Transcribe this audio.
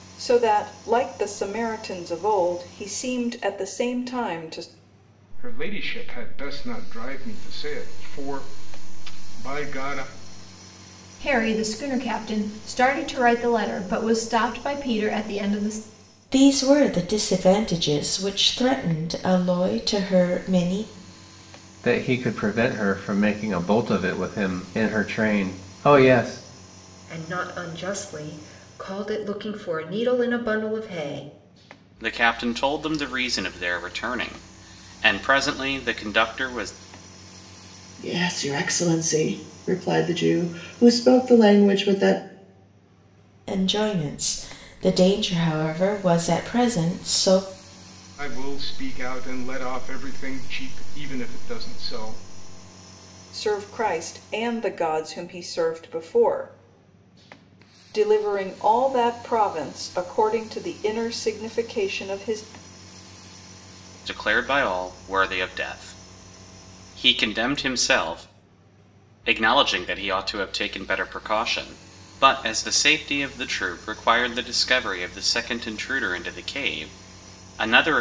so that, like the Samaritans of old, he seemed at the same time to... Her ladyship had best not drive me to say it, for, by God, Harry, the schooner captain, started to write the letter, but was stopped by Peter at the end of the... These were the disadvantages which threatened alloy to her many. That he could prevent her from making a bolt of it with him in her train. Oh, yes. And not unjustly, called it looking for a needle in a bundle of hay. The captain told them the reason of their returning, and presently the conductor was... Yes, Your Excellency, replied the Jew, who spoke the language with that... enjoyments. The danger, however, was at present so... I will speak out and let off everything cheap, even if it doesn't so. Serve Christ and the gods whom he served before, delivering all that province according to the inner signification of his... declared by all worthy of death. He condemned himself, acknowledging that he ought to have taken better precaution, but as the safety of the troop required the discovery of the second intruder into the cave, another